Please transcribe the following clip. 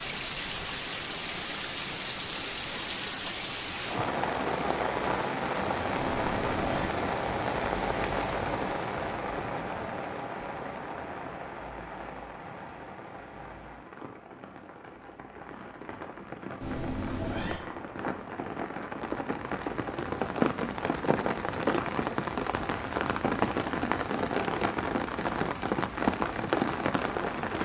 (no speech)